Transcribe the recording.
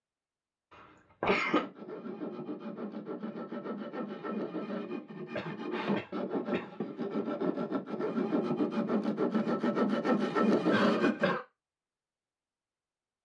(no speech)